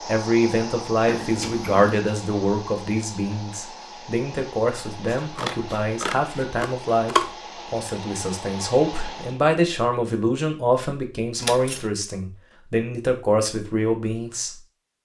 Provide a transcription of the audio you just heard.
Every event of life is regarded as the work of these beings. The intercourse with them occupies half the time of life, constantly sustains hope, and by the charm of illusion often becomes more interesting than intercourse with real beings.